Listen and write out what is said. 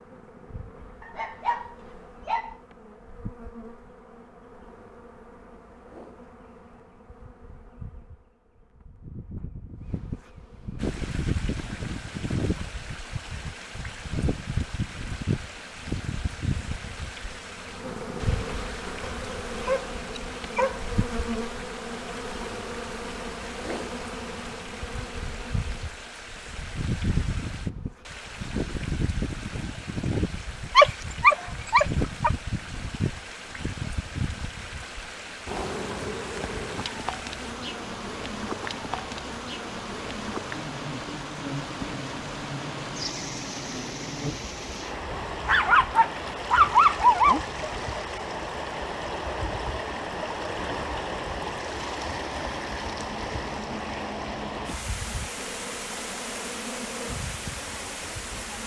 (no speech)